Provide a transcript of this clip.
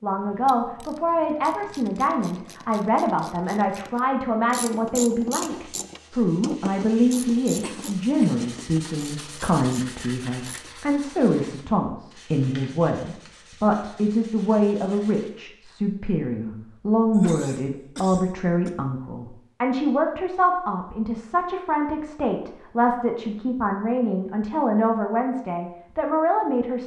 Long ago, before I had ever seen a diamond, I read about them and I tried to imagine what they would be like. True, I believe he is, generally speaking, kind to her, and so is Sir Thomas, in his way. But it is the way of a rich, superior, long-worded, arbitrary uncle. And she worked herself up into such a frantic state, lest it should keep on raining until and over Wednesday, that Marilla made her